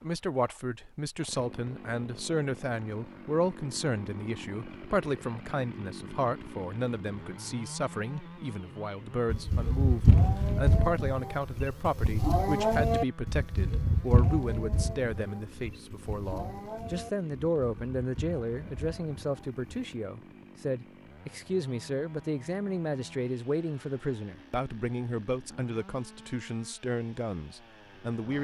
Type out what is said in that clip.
Mr. Watford, Mr. Sultan, and Sir Nathaniel were all concerned in the issue, partly from kindness of heart, for none of them could see suffering, even of wild birds, unmoved, and partly on account of their property, which had to be protected, or ruin would stare them in the face before long. Just then the door opened, and the jailer, addressing himself to Bertuccio, said, "Excuse me, sir, but the examining magistrate is waiting for the prisoner," without bringing her boats under the Constitution's stern guns, and the weary